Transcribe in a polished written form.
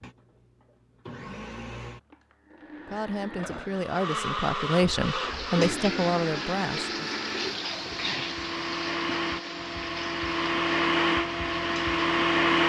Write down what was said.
Proudhampton's a purely artisan population, and they stuck a lot of their brass.